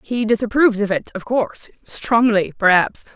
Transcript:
He disapproves of it, of course. Strongly, perhaps.